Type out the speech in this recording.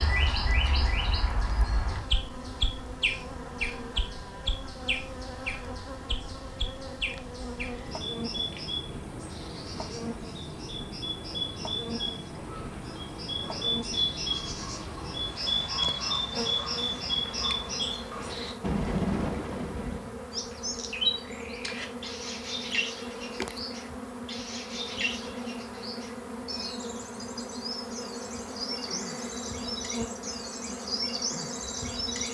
(no speech)